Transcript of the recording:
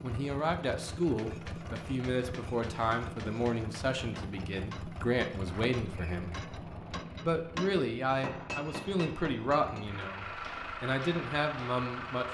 When he arrived at school, a few minutes before time for the morning session to begin, Grant was waiting for him. But really, I was feeling pretty rotten, you know, and I didn't have much